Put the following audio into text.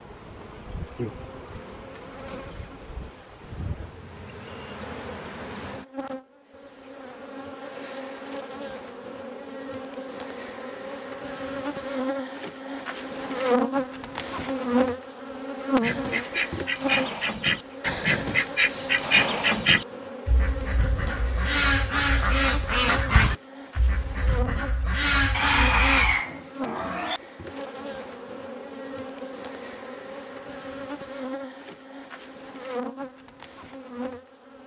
(no speech)